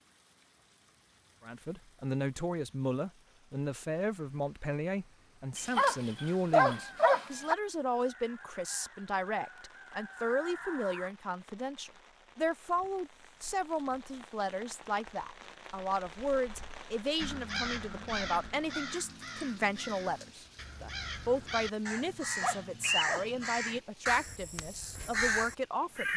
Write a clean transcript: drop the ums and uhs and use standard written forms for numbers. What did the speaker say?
Bradford, and the notorious Muller, and Lefebvre of Montpellier, and Sampson of New Orleans. His letters had always been crisp and direct, and thoroughly familiar and confidential. There followed several months of letters like that. A lot of words, evasion of coming to the point about anything, just conventional letters. Both by the munificence of its salary and by the attractiveness of the work it offered him.